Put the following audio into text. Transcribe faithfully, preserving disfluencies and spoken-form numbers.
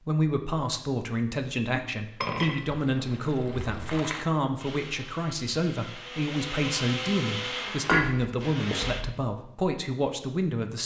When we were past thought or intelligent action, completely dominant and cool, with that forced calm for which, a crisis over, he always paid so dearly, was thinking of the woman who slept above, Hoyt, who watched the window of the